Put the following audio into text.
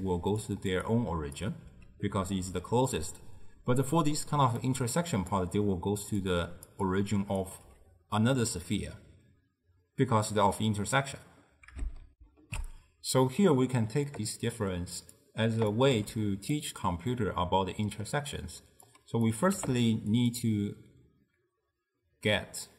will go to their own origin because it's the closest. But for this kind of intersection part, they will go to the origin of another sphere because of intersection. So here we can take this difference as a way to teach computer about the intersections. So we firstly need to get